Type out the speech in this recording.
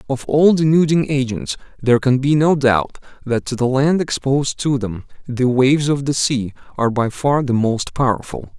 Of all denuding agents, there can be no doubt that to the land exposed to them, the waves of the sea are by far the most powerful.